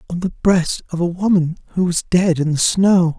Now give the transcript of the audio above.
on the breast of a woman who was dead in the snow.